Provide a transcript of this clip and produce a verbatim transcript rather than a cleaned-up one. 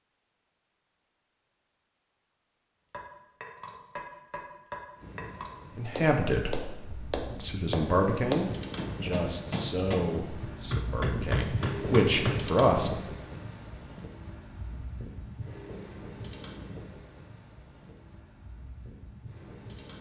Inhabited. Citizen Barbicane. Just so, so Barbicane. Which, for us,